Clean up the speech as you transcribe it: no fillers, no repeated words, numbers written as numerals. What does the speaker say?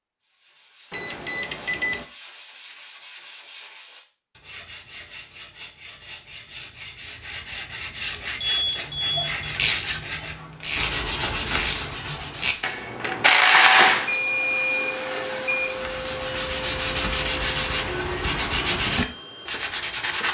(no speech)